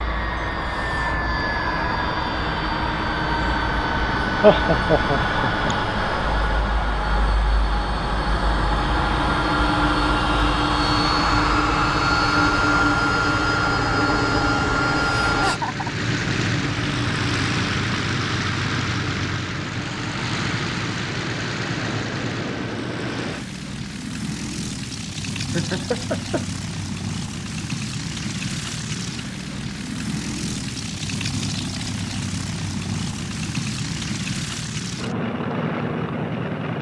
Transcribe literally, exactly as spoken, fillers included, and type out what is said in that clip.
(no speech)